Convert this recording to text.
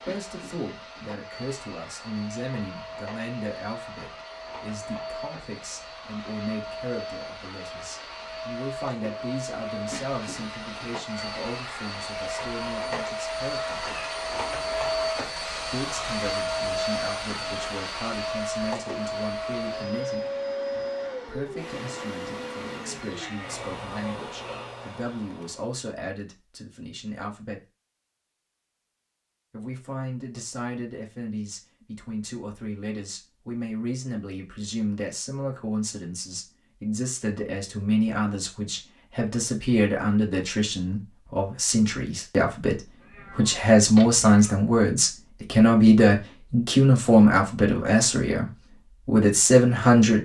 First thought that occurs to us in examining the Landa alphabet is the complex and ornate character of the letters, and we'll find that these are themselves simplifications of older forms of a still more complex character. Greeks converted the Phoenician alphabet, which was partly consonantal, into one purely phonetic, perfect instrument for the expression of spoken language. The W was also added to the Phoenician alphabet. If we find decided affinities between 2 or 3 letters, we may reasonably presume that similar coincidences existed as to many others which have disappeared under the attrition of centuries. The alphabet, which has more signs than words, it cannot be the cuneiform alphabet of Assyria, with its 700